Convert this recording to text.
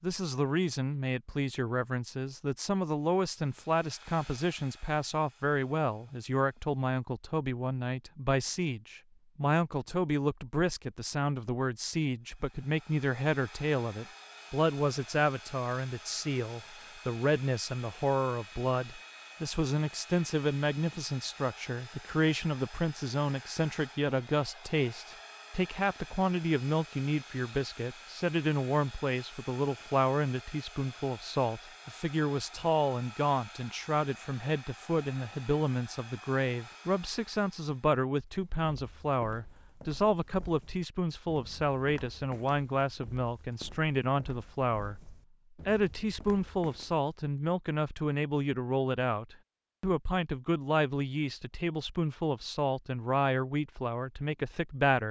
This is the reason, may it please your reverences, that some of the lowest and flattest compositions pass off very well, as Yorick told my Uncle Toby one night, by siege. My Uncle Toby looked brisk at the sound of the word siege, but could make neither head or tail of it. Blood was its avatar and its seal, the redness and the horror of blood. This was an extensive and magnificent structure, the creation of the prince's own eccentric yet august taste. Take half the quantity of milk you need for your biscuit, set it in a warm place with a little flour and a teaspoonful of salt. The figure was tall and gaunt and shrouded from head to foot in the habiliments of the grave. Rub 6 ounces of butter with 2 pounds of flour. Dissolve a couple of teaspoonsful of saleratus in a wine glass of milk and strain it onto the flour. Add a teaspoonful of salt and milk enough to enable you to roll it out. To a pint of good lively yeast a tablespoonful of salt and rye or wheat flour to make a thick batter.